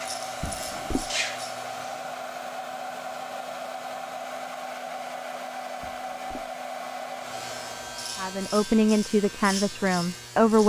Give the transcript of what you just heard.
Have an opening into the canvas room.